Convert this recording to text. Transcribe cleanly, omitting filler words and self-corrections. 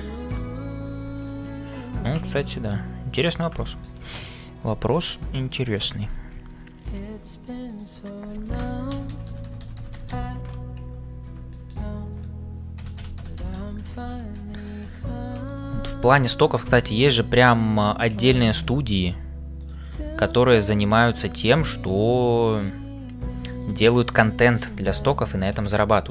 Ну, кстати, да. Интересный вопрос. Вопрос интересный. В плане стоков, кстати, есть же прям отдельные студии, которые занимаются тем, что делают контент для стоков и на этом зарабатывают.